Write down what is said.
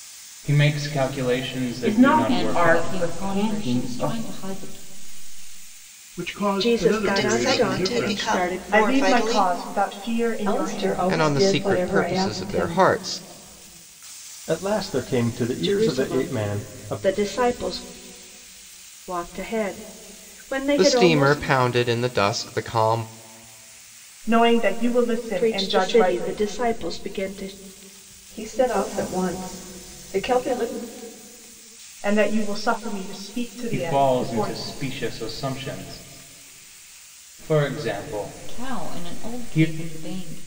He makes calculations that do not work out. Which caused Jesus guides us on to become more vitally. I leave my cause without fear in your hands. And on the secret purposes of their hearts. At last there came to the ears of the ape man. The disciples walked ahead. When they the steamer pounded in the dusk, the calm. Knowing that you will listen and judge rightly, the disciples began to. He set off at once. The Celtic and that you will suffer me to speak to the end. He falls into specious assumptions. For example, cow in an old vein.